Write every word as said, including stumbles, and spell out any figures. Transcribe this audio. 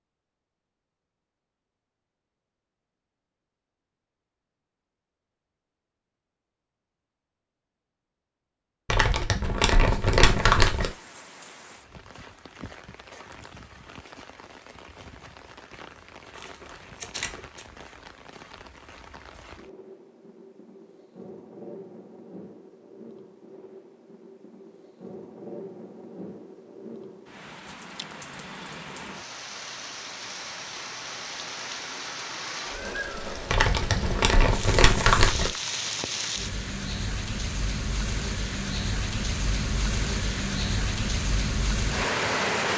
(no speech)